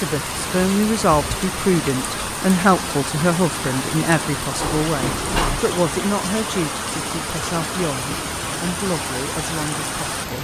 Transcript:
Elizabeth firmly resolved to be prudent and helpful to her husband in every possible way. But was it not her duty to keep herself young and lovely as long as possible?